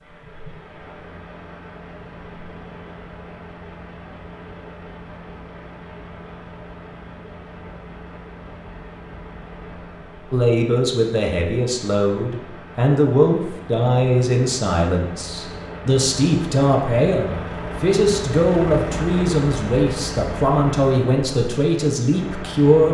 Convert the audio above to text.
labors with the heaviest load, and the wolf dies in silence. The steep Tarpeia, fittest goal of treason's race, the promontory whence the traitor's leap cured